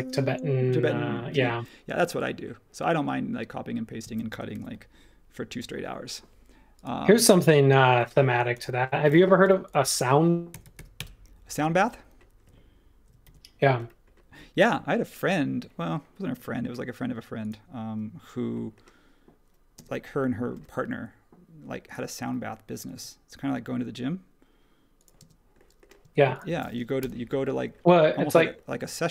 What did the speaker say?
Tibetan. Yeah, that's what I do. So I don't mind like copying and pasting and cutting like for 2 straight hours. Here's something thematic to that. Have you ever heard of a sound bath? Yeah. Yeah, I had a friend. Well, it wasn't a friend. It was like a friend of a friend who, like, her and her partner, like, had a sound bath business. It's kind of like going to the gym. Yeah. Yeah, you go to like, well, it's like a session.